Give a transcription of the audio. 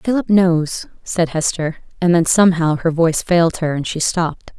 "Philip knows," said Hester, and then somehow her voice failed her and she stopped.